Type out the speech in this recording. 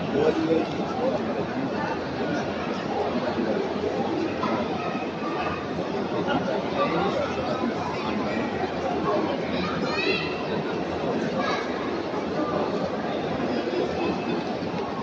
(no speech)